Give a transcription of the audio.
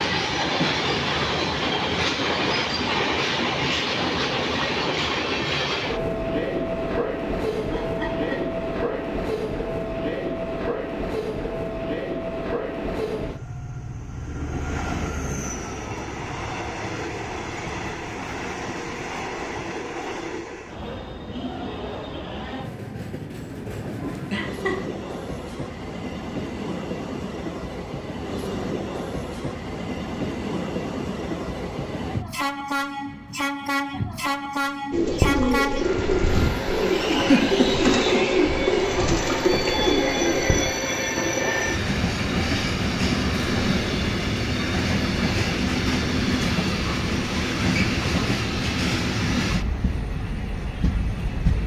(no speech)